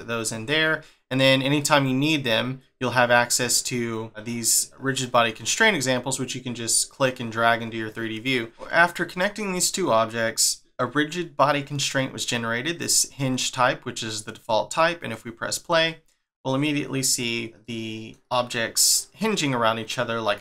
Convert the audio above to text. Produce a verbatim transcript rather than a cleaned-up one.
those in there. And then anytime you need them, you'll have access to these rigid body constraint examples, which you can just click and drag into your three D view. After connecting these two objects, a rigid body constraint was generated, this hinge type, which is the default type. And if we press play, we'll immediately see the objects hinging around each other like